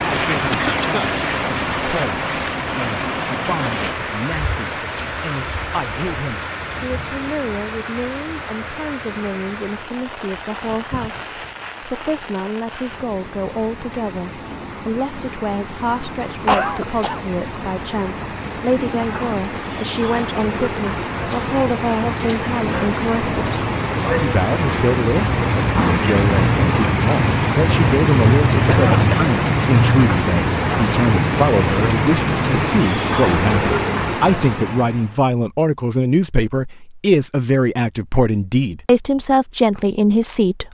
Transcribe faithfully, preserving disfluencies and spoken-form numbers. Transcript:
Cut. Cold. No. Abominable. Nasty. And I hate him. He was familiar with millions and tens of millions in a committee of the whole House. But this man let his gold go altogether, and left it where his half-stretched legs took hold of it by chance. Lady Glencora, as she went on quickly, got hold of her husband's hand and caressed it. He bowed and stared at her, and seeing Joe let him keep him off, that she gave him a look of sudden earnest entreaty that he turned and followed her and whispered to see what would happen. I think that writing violent articles in a newspaper is a very active part indeed. He placed himself gently in his seat